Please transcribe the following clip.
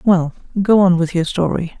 Well, go on with your story.